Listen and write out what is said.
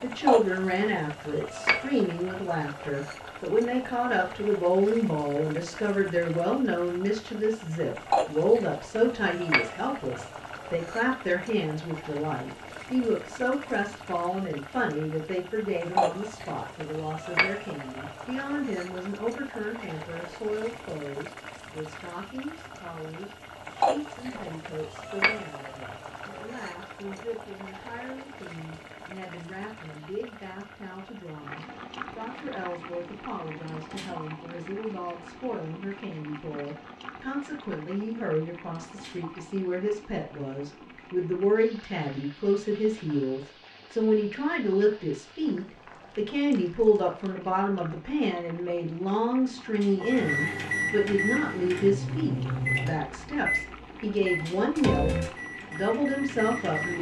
The children ran after it, screaming with laughter, but when they caught up to the rolling ball and discovered their well-known mischievous Zip rolled up so tight he was helpless, they clapped their hands with delight. He looked so crestfallen and funny that they forgave him on the spot for the loss of their candy. Beyond him was an overturned hamper of soiled clothes, with stockings, collars, sheets, and petticoats spilling out of it. At last, when Zip was entirely clean and had been wrapped in a big bath towel to dry, Dr. Ellsworth apologized to Helen for his little dog spoiling her candy toy. Consequently, he hurried across the street to see where his pet was, with the worried Tabby close at his heels. So when he tried to lift his feet, the candy pulled up from the bottom of the pan and made long, stringy ends, but did not leave his feet. Back steps. He gave one yelp, doubled himself up,